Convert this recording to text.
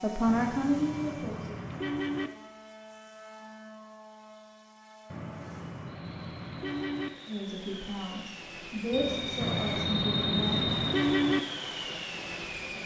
Upon our coming, there's a few counts. This set us into the